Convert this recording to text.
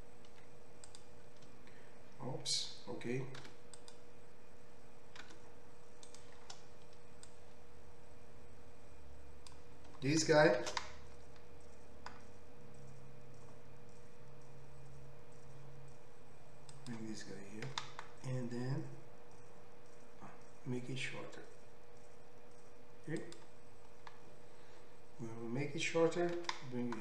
Oops, okay. This guy. Bring this guy here, and then make it shorter. Okay. When we make it shorter, bring it